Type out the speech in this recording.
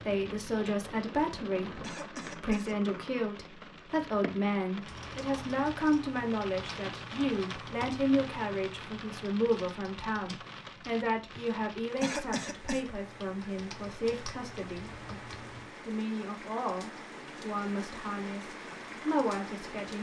The soldiers at the battery. Prince Andrew killed that old man. It has now come to my knowledge that you lent him your carriage for his removal from town, and that you have even accepted papers from him for safe custody. The meaning of all, Your Most Highness, my wife is getting